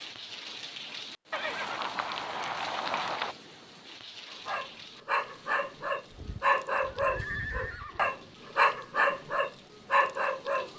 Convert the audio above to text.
(no speech)